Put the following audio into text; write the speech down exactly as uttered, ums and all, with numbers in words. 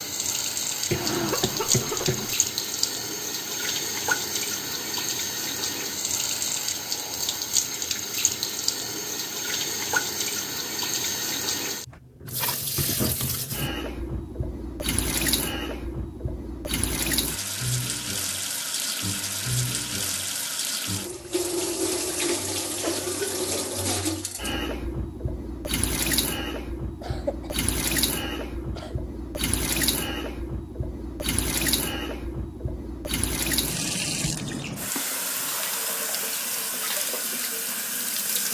(no speech)